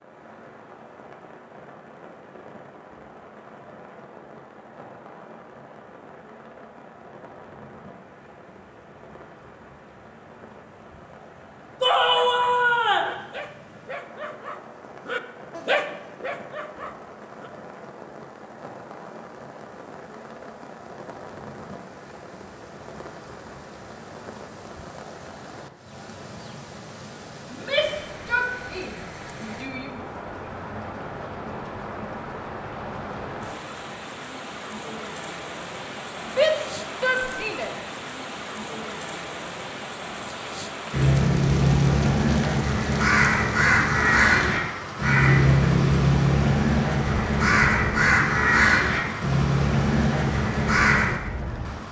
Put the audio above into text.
(no speech)